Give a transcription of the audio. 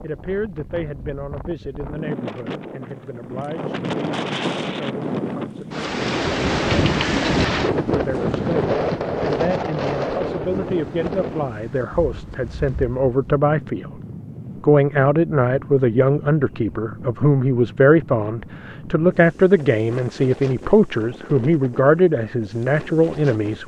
It appeared that they had been on a visit in the neighborhood and had been obliged to leave where they were staying, and that in the impossibility of getting a fly, their host had sent them over to Byfield, going out at night with a young underkeeper, of whom he was very fond, to look after the game and see if any poachers, whom he regarded as his natural enemies,